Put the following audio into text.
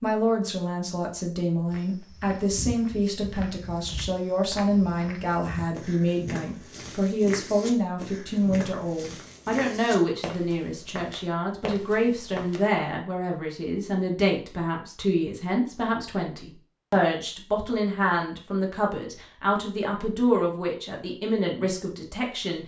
My lord Sir Launcelot, said Dame Elaine, at this same feast of Pentecost shall your son and mine, Galahad, be made knight, for he is fully now 15 winter old. I don't know which is the nearest churchyard, but a gravestone there, wherever it is, and a date, perhaps 2 years hence, perhaps 20. Emerged, bottle in hand, from the cupboard, out of the upper door of which, at the imminent risk of detection,